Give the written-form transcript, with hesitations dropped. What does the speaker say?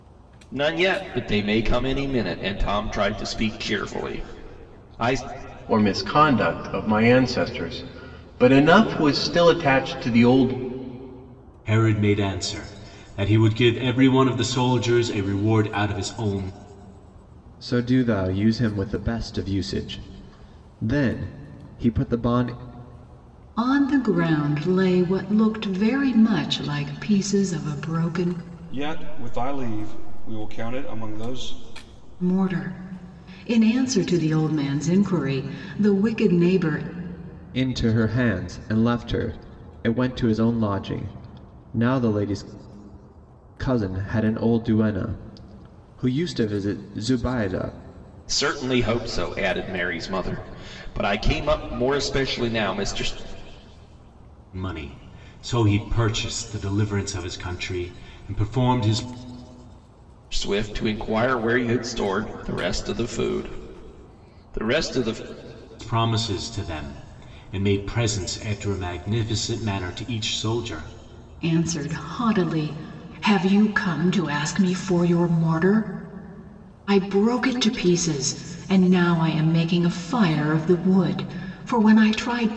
None yet, but they may come any minute, and Tom tried to speak cheerfully. Or misconduct of my ancestors, but enough was still attached to the old. Herod made answer that he would give every one of the soldiers a reward out of his own. So do thou use him with the best of usage. Then he put the bond. On the ground lay what looked very much like pieces of a broken. Yet, with thy leave, we will count it among those. Mortar. In answer to the old man's inquiry, the wicked neighbor into her hands and left her. It went to his own lodging. Now the lady's cousin had an old duenna, who used to visit Zubaydah. Certainly hope so, added Mary's mother. But I came up more especially now, Mr. Money. So he purchased the deliverance of his country and performed his Swift to inquire where he had stored the rest of the food. The rest of the promises to them, and made presents after a magnificent manner to each soldier. Answered haughtily, "Have you come to ask me for your mortar? I broke it to pieces, and now I am making a fire of the wood, for when I tried